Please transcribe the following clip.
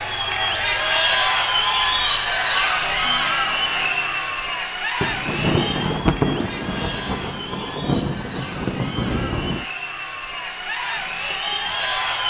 (no speech)